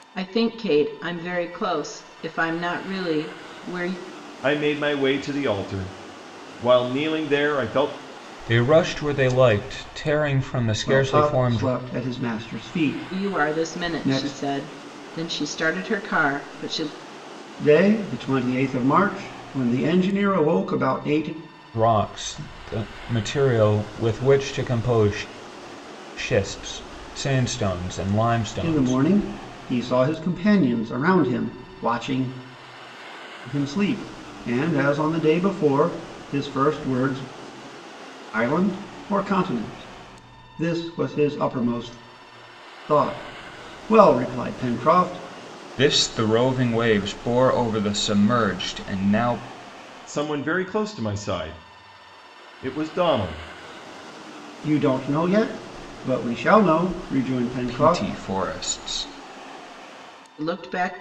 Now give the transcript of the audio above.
I think, Kate, I'm very close, if I'm not really where you... I made my way to the altar. While kneeling there, I felt... They rushed where they liked, tearing from the scarcely formed... slept at his master's feet. You are this minute, she said. Then she started her car, but she... Day, the 28th of March, when the engineer awoke about 8... Rocks, the material with which to compose schists, sandstones, and limestones. In the morning, he saw his companions around him, watching him sleep, and as on the day before, his first words, island or continent. This was his uppermost thought. Well, replied Pencroft. This the roving waves bore over the submerged, and now... Someone very close to my side. It was Donald. You don't know yet, but we shall know, rejoined Pencroft. Peaty forests. He looked back